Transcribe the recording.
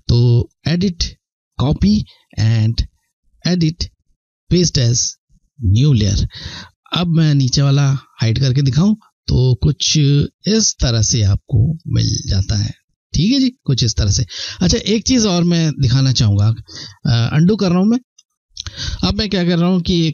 तो edit, copy and edit, paste as new layer। अब मैं नीचे वाला हाइड करके दिखाऊं तो कुछ इस तरह से आपको मिल जाता है। ठीक है जी, कुछ इस तरह से। अच्छा, एक चीज और मैं दिखाना चाहूंगा, अंडू कर रहा हूं मैं। अब मैं क्या कर रहा हूं कि